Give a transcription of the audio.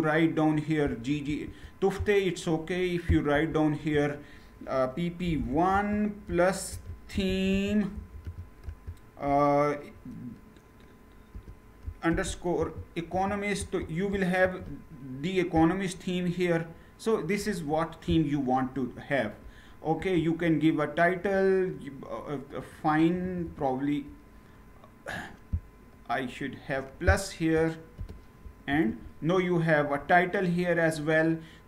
write down here GG Tufte, it's okay if you write down here PP1 plus theme underscore economist. You will have the economist theme here. So this is what theme you want to have. Okay, you can give a title, fine, probably I should have plus here, and no, you have a title here as well.